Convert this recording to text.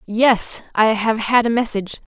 Yes, I have had a message.